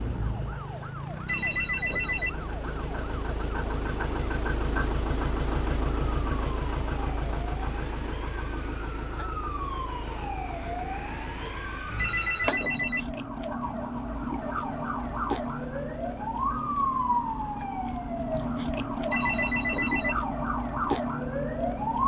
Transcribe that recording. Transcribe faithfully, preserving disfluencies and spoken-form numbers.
(no speech)